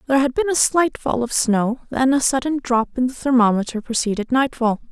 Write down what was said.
There had been a slight fall of snow, then a sudden drop in the thermometer preceded nightfall.